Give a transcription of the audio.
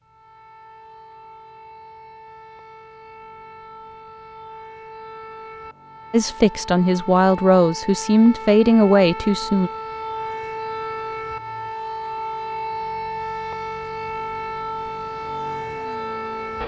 Eyes fixed on his wild rose, who seemed fading away too soon.